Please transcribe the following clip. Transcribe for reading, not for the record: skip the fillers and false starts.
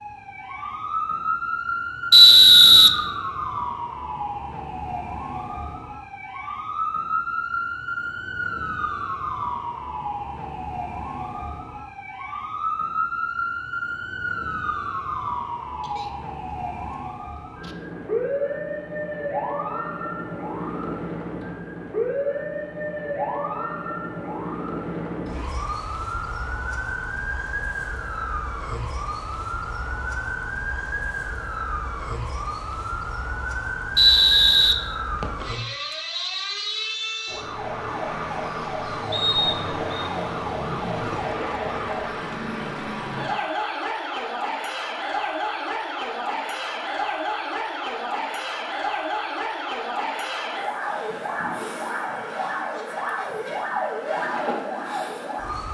(no speech)